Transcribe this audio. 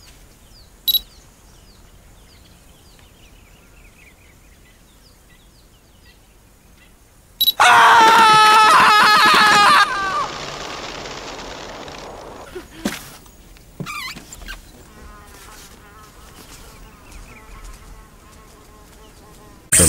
(no speech)